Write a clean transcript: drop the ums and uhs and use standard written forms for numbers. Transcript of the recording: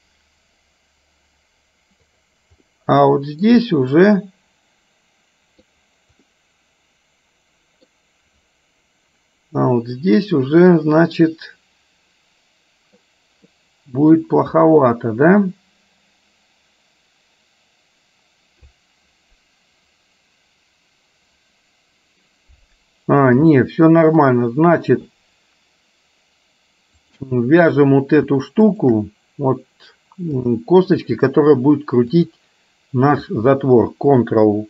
А вот здесь уже значит, будет плоховато, да? Нет, все нормально. Значит, вяжем вот эту штуку, вот косточки, которая будет крутить наш затвор. Ctrl